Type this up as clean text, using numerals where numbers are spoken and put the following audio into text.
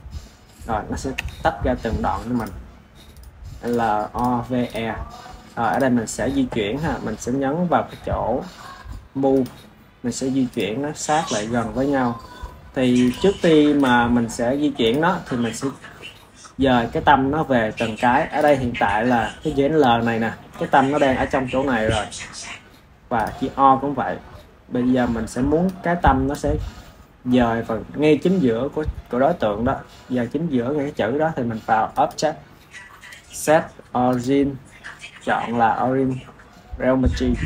Rồi nó sẽ tách ra từng đoạn cho mình. LOVE. Ở đây mình sẽ di chuyển ha, mình sẽ nhấn vào cái chỗ move, mình sẽ di chuyển nó sát lại gần với nhau. Thì trước khi mà mình sẽ di chuyển nó thì mình sẽ dời cái tâm nó về từng cái. Ở đây hiện tại là cái chữ L này nè, cái tâm nó đang ở trong chỗ này rồi, và chữ O cũng vậy. Bây giờ mình sẽ muốn cái tâm nó sẽ dời vào ngay chính giữa của đối tượng đó, giờ chính giữa ngay cái chữ đó thì mình vào Object, Set Origin, chọn là Origin Geometry.